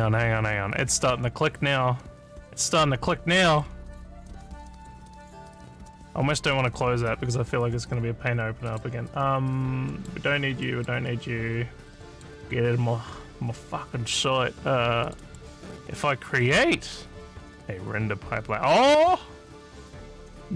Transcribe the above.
Hang on. It's starting to click now. I almost don't want to close that because I feel like it's going to be a pain to open it up again. We don't need you. Get it more fucking short. If I create a render pipeline. Oh!